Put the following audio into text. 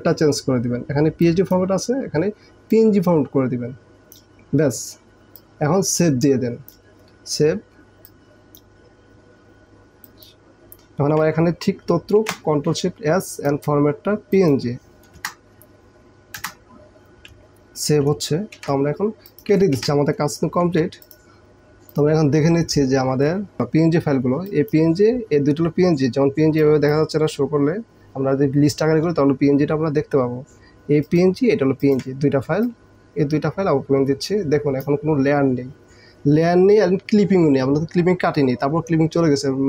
টা চেঞ্জ করে দিবেন এখানে পিএসডি ফরম্যাট আছে এখানে পিএনজি ফরম্যাট করে দিবেন ব্যাস এখন সেভ দিয়ে দেন সেভ এখন আমার এখানে ঠিক তত্র control shift S and ফরম্যাটটা PNG save হচ্ছে তো আমরা এখন কেটে দিচ্ছি আমাদের কাজ কমপ্লিট তো আমরা এখন দেখে নিচ্ছি যে আমাদের পিএনজি ফাইলগুলো এই পিএনজি এই দুটো হলো পিএনজি যেমন পিএনজি এভাবে দেখা যাচ্ছে না শো করলে আমরা যদি লিস্ট আকারে করি তাহলে পিএনজিটা আমরা দেখতে পাবো এই পিএনজি এটা হলো পিএনজি দুইটা ফাইল এই দুইটা ফাইল ওপেন দিচ্ছি দেখুন এখন কোনো লেয়ার নেই আর ক্লিপিংও নেই আমরা তো ক্লিপিং কাটিনি তারপর ক্লিপিং চলে গেছে